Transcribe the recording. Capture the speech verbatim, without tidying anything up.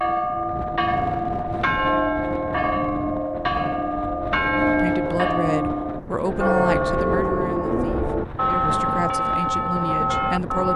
Painted blood red, were open alike to the murderer and the thief, the aristocrats of ancient lineage, and the proletariat